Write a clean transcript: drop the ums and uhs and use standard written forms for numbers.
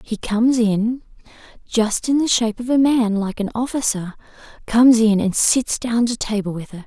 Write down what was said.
He comes in, just in the shape of a man like an officer, comes in and sits down to table with her.